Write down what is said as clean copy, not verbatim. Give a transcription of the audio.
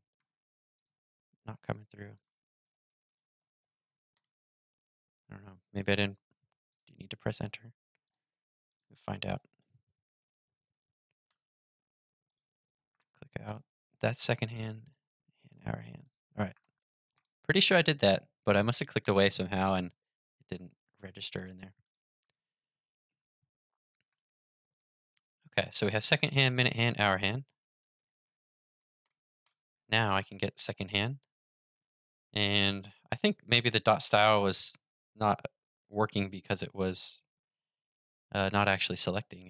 Not coming through. I don't know. Maybe I didn't. Do you need to press enter? We'll find out. Click out. That's second hand and our hand. All right. Pretty sure I did that, but I must have clicked away somehow and it didn't register in there. Okay, so we have second hand, minute hand, hour hand. Now I can get second hand. And I think maybe the dot style was not working because it was not actually selecting.